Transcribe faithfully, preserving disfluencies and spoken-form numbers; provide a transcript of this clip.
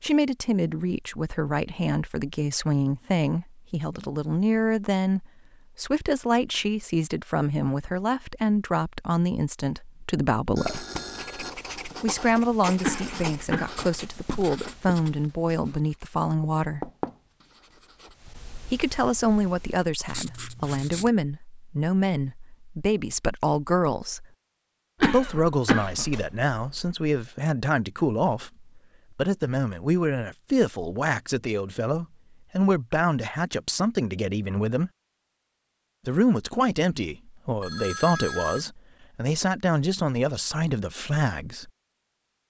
She made a timid reach with her right hand for the gay swinging thing. He held it a little nearer, then, swift as light, she seized it from him with her left and dropped on the instant to the bow below. We scrambled along the steep banks and got closer to the pool that foamed and boiled beneath the falling water. He could tell us only what the others had, a land of women, no men, babies, but all girls. Both Ruggles and I see that now, since we have had time to cool off. But at the moment we were in a fearful wax at the old fellow, and were bound to hatch up something to get even with him. The room was quite empty, or they thought it was, and they sat down just on the other side of the flags.